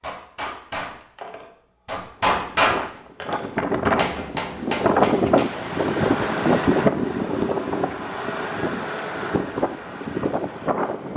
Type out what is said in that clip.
(no speech)